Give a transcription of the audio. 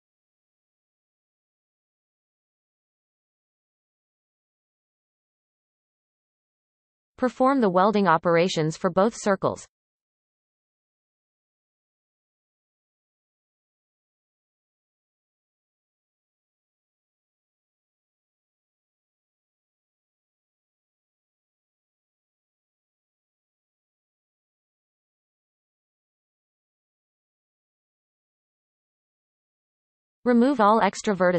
Perform the welding operations for both circles. Remove all extra vertices.